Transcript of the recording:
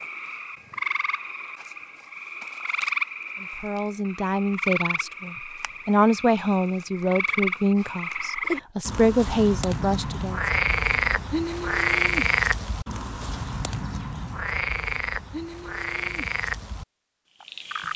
And pearls and diamonds they'd asked for. And on his way home, as he rode through a green copse, a sprig of hazel brushed against him.